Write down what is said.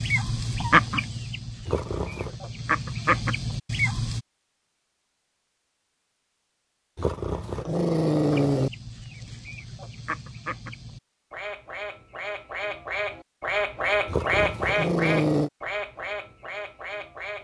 (no speech)